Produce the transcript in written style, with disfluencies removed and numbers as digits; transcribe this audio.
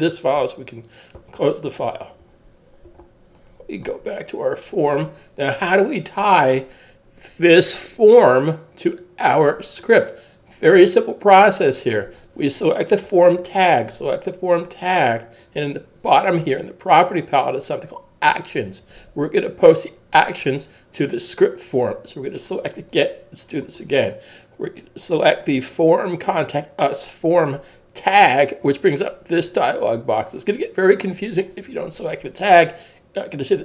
this file so we can close the file. We go back to our form. Now, how do we tie this form to our script? Very simple process here. We select the form tag, and in the bottom here in the property palette is something called actions. We're going to post the actions to the script form. So we're going to select again. Let's do this again. We're going to select the form contact us form tag, which brings up this dialog box. It's going to get very confusing if you don't select the tag. You're not going to see the